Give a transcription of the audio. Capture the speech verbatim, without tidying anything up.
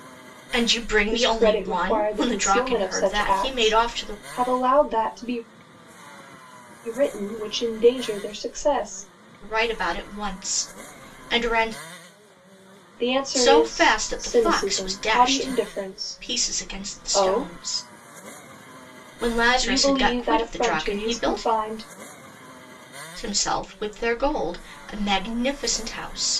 And you bring me only one? When the Draken heard that, he made off to the... have allowed that to be written, which endangered their success. Write about it once. And ran the answer so is fast that the cynicism. Fox was dashed in pieces against the stones. Oh. When Lazarus had got quit of the Draken, he built himself with their gold a magnificent house.